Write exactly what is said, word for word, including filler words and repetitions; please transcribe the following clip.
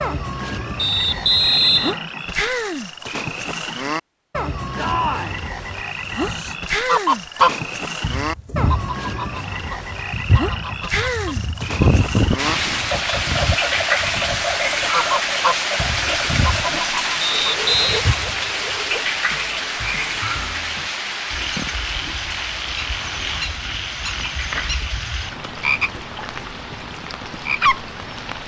(no speech)